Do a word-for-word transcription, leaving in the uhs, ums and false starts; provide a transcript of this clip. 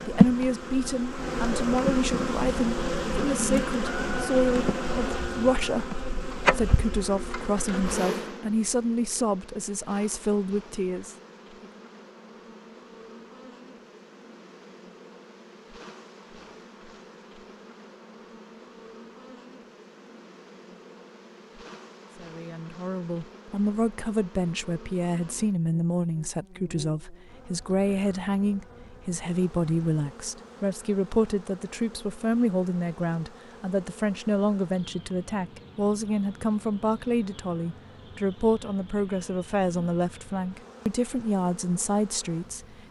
The enemy is beaten, and tomorrow we shall drive him from the sacred soil of Russia, said Kutuzov, crossing himself, and he suddenly sobbed as his eyes filled with tears. Scary and horrible. On the rug-covered bench where Pierre had seen him in the morning sat Kutuzov, his grey head hanging, his heavy body relaxed. Revsky reported that the troops were firmly holding their ground and that the French no longer ventured to attack. Walsingham had come from Barclay de Tolly to report on the progress of affairs on the left flank. Through different yards and side streets,